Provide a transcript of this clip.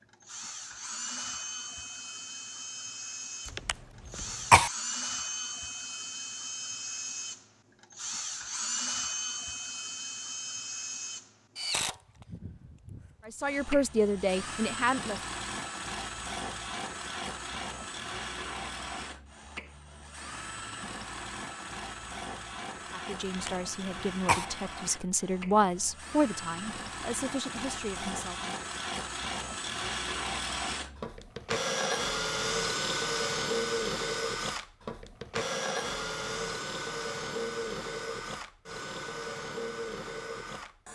I saw your purse the other day, and it hadn't left. After James Darcy had given what detectives considered was, for the time, a sufficient history of himself.